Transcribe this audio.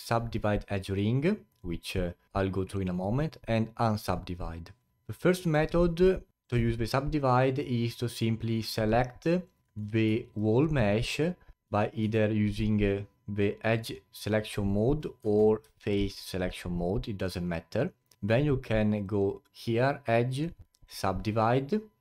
subdivide edge ring, which I'll go through in a moment, and unsubdivide. The first method to use the subdivide is to simply select the wall mesh by either using the edge selection mode or face selection mode, it doesn't matter. Then you can go here, edge, subdivide,